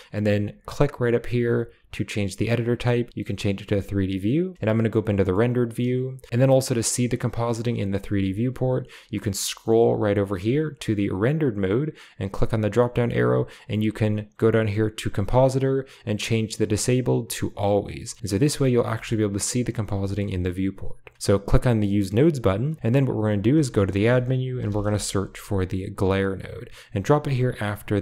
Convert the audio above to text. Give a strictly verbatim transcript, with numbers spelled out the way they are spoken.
and then click right up here to change the editor type. You can change it to a three D view, and I'm going to go up into the rendered view. And then also to see the compositing in the three D viewport, you can scroll right over here to the rendered mode and click on the drop down arrow, and you can go down here to compositor and change the disabled to always. And so this way you'll actually be able to see the compositing in the viewport. So click on the use nodes button, and then what we're going to do is go to the add menu, and we're going to search for the glare node and drop it here after